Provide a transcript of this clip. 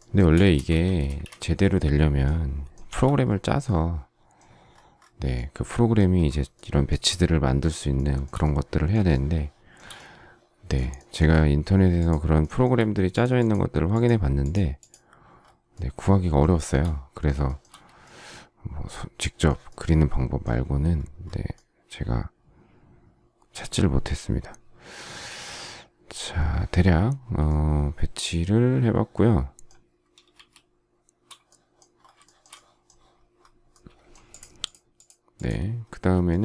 근데 원래 이게 제대로 되려면 프로그램을 짜서 그 프로그램이 이제 이런 배치들을 만들 수 있는 그런 것들을 해야 되는데, 제가 인터넷에서 그런 프로그램들이 짜져 있는 것들을 확인해 봤는데 구하기가 어려웠어요. 그래서 뭐 직접 그리는 방법 말고는 제가 찾지를 못했습니다. 자, 대략 배치를 해봤고요. 그 다음에는